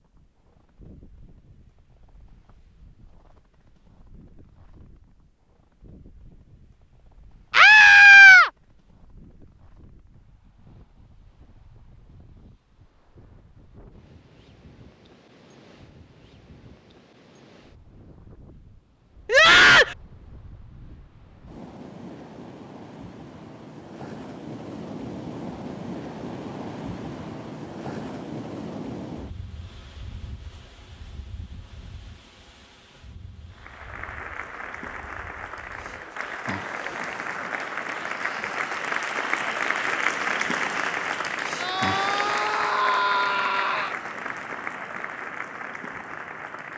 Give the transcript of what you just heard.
(no speech)